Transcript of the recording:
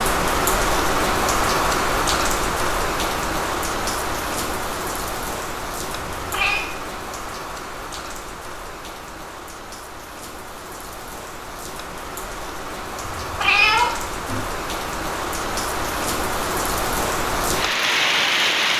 (no speech)